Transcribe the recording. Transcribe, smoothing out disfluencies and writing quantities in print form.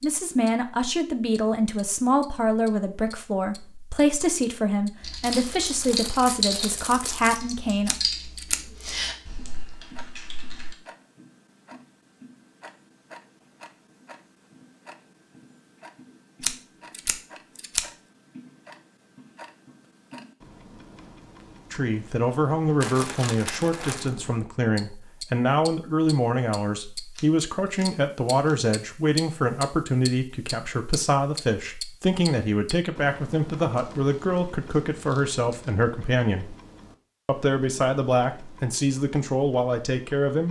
Mrs. Mann ushered the beetle into a small parlor with a brick floor, placed a seat for him, and officiously deposited his cocked hat and cane. Tree that overhung the river only a short distance from the clearing, and now in the early morning hours, he was crouching at the water's edge, waiting for an opportunity to capture Pisa the fish, thinking that he would take it back with him to the hut where the girl could cook it for herself and her companion. Up there beside the black, and seize the control while I take care of him,